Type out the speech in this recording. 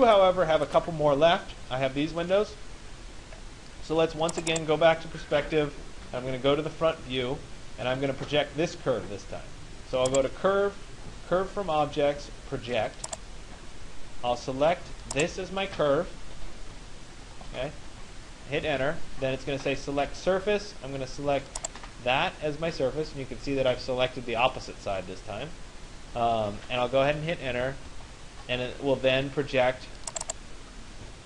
however, have a couple more left. I have these windows. So let's once again go back to perspective. I'm going to go to the front view, and I'm going to project this curve this time. So I'll go to Curve, Curve from Objects, Project. I'll select this as my curve. Okay. Hit Enter. Then it's going to say Select Surface. I'm going to select that as my surface, and you can see that I've selected the opposite side this time. And I'll go ahead and hit Enter, and it will then project